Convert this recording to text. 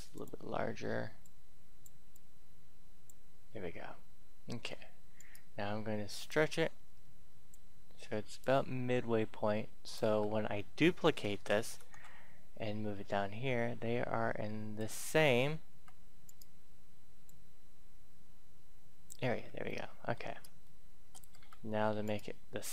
a little bit larger. There we go. Okay. Now I'm going to stretch it so it's about midway point. So when I duplicate this and move it down here, they are in the same area. There we go. Okay. Now to make it the